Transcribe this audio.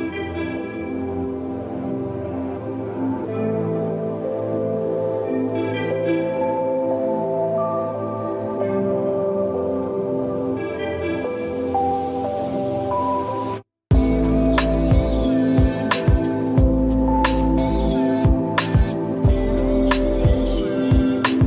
(no speech)